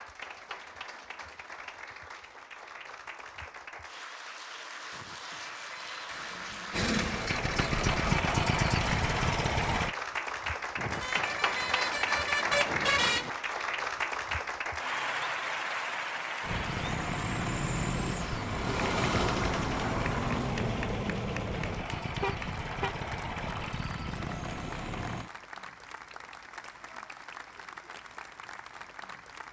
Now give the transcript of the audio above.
(no speech)